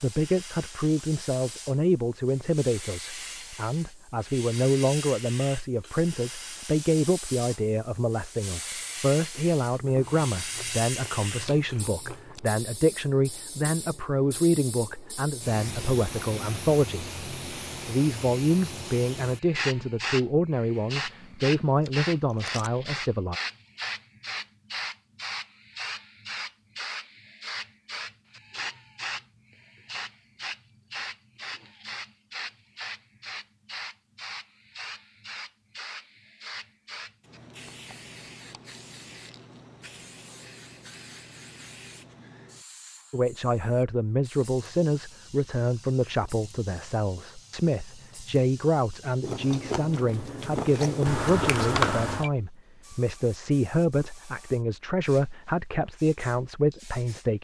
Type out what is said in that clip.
The bigots had proved themselves unable to intimidate us, and, as we were no longer at the mercy of printers, they gave up the idea of molesting us. First he allowed me a grammar, then a conversation book, then a dictionary, then a prose reading book, and then a poetical anthology. These volumes, being an addition to the 2 ordinary ones, gave my little domicile a civilized. Which I heard the miserable sinners return from the chapel to their cells. Smith, J. Grout and G. Standring had given ungrudgingly of their time. Mr. C. Herbert, acting as treasurer, had kept the accounts with painstaking